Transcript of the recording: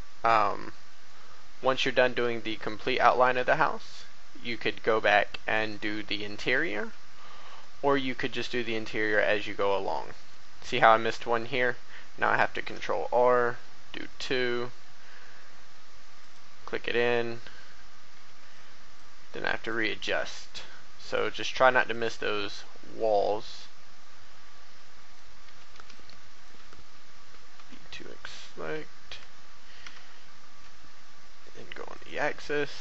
once you're done doing the complete outline of the house, you could go back and do the interior, or you could just do the interior as you go along. See how I missed one here? Now I have to Control R, do 2, click it in, then I have to readjust. So just try not to miss those walls. B2X select, and go on the axis.